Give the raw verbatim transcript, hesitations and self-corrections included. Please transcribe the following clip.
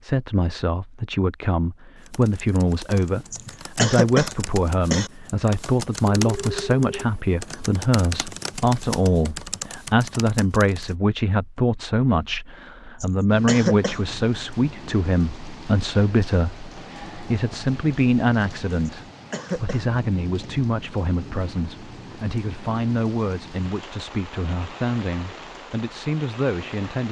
said to myself that she would come when the funeral was over, and I wept for poor Hermy, as I thought that my lot was so much happier than hers. After all, as to that embrace of which he had thought so much, and the memory of which was so sweet to him, and so bitter, it had simply been an accident. But his agony was too much for him at present, and he could find no words in which to speak to her. Standing, and it seemed as though she intended